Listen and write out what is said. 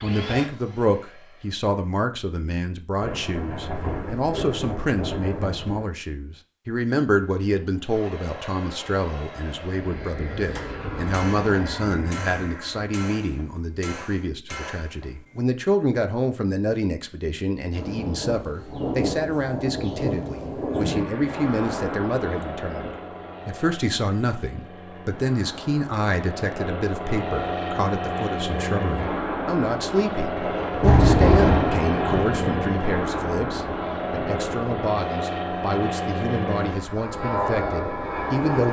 On the bank of the brook, he saw the marks of the man's broad shoes, and also some prints made by smaller shoes. He remembered what he had been told about Tom Ostrello and his wayward brother Dick, and how mother and son had had an exciting meeting on the day previous to the tragedy. When the children got home from the nutting expedition and had eaten supper, they sat around discontentedly, wishing every few minutes that their mother had returned. At first he saw nothing, but then his keen eye detected a bit of paper caught at the foot of some shrubbery. "I'm not sleeping. Want to stay up," came, of course, from 3 pairs of lips. The external bodies by which the human body has once been affected, even though